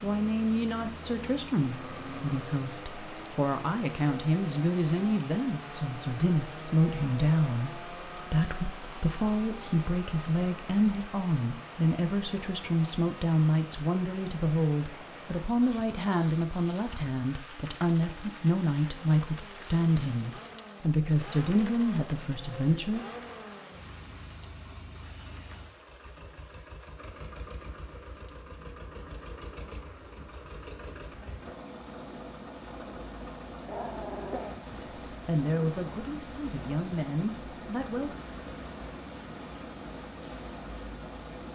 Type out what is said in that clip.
"Why name ye not Sir Tristram?" said his host, "for I account him as good as any of them." So Sir Dinas smote him down, that with the fall he brake his leg and his arm. Then ever Sir Tristram smote down knights wonderly to behold, but upon the right hand and upon the left hand, that unnethe no knight might withstand him. And because Sir Dinadan had the first adventure, and there was a goodly sight of young men that well